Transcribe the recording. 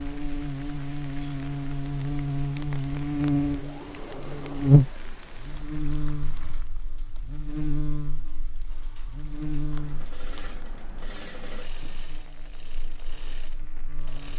(no speech)